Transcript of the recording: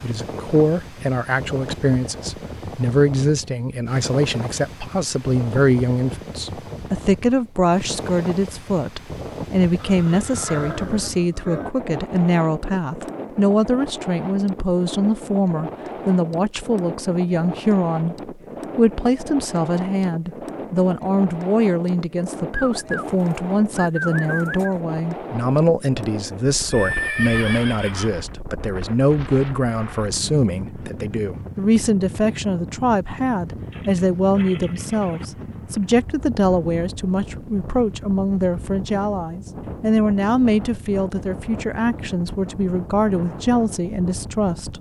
It is core in our actual experiences, never existing in isolation except possibly in very young infants. A thicket of brush skirted its foot, and it became necessary to proceed through a crooked and narrow path. No other restraint was imposed on the former than the watchful looks of a young Huron, who had placed himself at hand, though an armed warrior leaned against the post that formed one side of the narrow doorway. Nominal entities of this sort may or may not exist, but there is no good ground for assuming that they do. The recent defection of the tribe had, as they well knew themselves, subjected the Delawares to much reproach among their French allies, and they were now made to feel that their future actions were to be regarded with jealousy and distrust.